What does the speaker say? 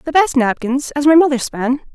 The best napkins, as my mother span.